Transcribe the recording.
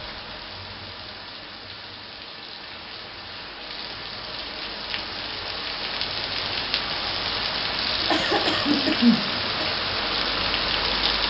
(no speech)